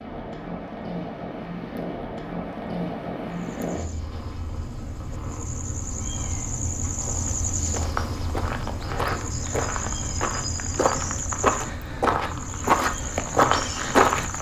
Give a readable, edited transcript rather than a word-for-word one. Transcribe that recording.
(no speech)